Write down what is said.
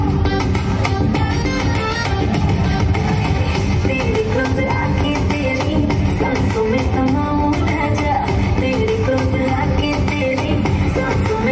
(no speech)